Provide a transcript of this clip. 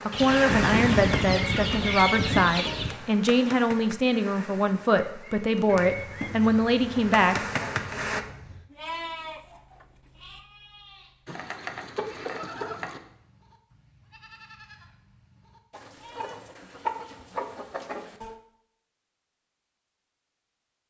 A corner of an iron bedstead stuck into Robert's side, and Jane had only standing room for 1 foot, but they bore it, and when the lady came back,